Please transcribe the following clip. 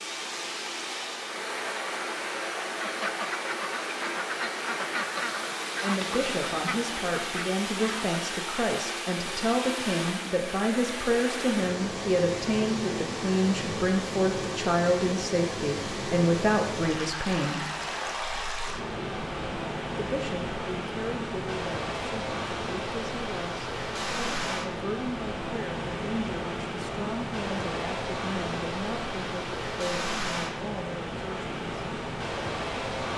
And the bishop on his part began to give thanks to Christ, and to tell the king that by his prayers to him he had obtained that the queen should bring forth the child in safety, and without grievous pain. The bishop, being carried thither by the sheep, weak as he was, and averting by prayer the danger which the strong hands of active men would not permit to bear in all their exertions.